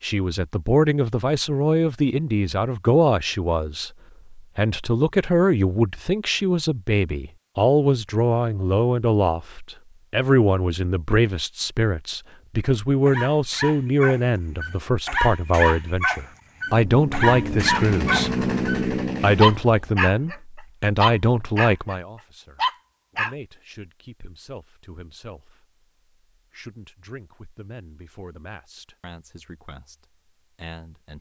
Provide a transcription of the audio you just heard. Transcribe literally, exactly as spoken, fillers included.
She was at the boarding of the Viceroy of the Indies out of Goa, she was, and to look at her you would think she was a baby. All was drawing low and aloft. Everyone was in the bravest spirits, because we were now so near an end of the first part of our adventure. I don't like this cruise. I don't like the men, and I don't like my officer. A mate should keep himself to himself. Shouldn't drink with the men before the mast. Grants his request, and